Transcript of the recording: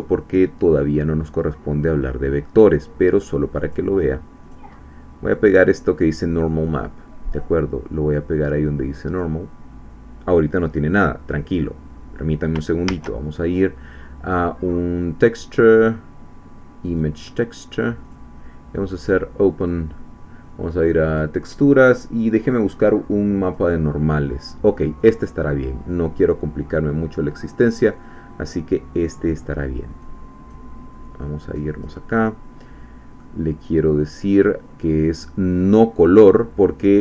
porque todavía no nos corresponde hablar de vectores, pero solo para que lo vea, voy a pegar esto que dice normal map, ¿de acuerdo? Lo voy a pegar ahí donde dice normal. Ahorita no tiene nada, tranquilo, permítanme un segundito. Vamos a ir a un texture, image texture, y vamos a hacer open. Vamos a ir a texturas y déjeme buscar un mapa de normales. Ok, este estará bien, no quiero complicarme mucho la existencia, así que este estará bien. Vamos a irnos acá. Le quiero decir que es no color porque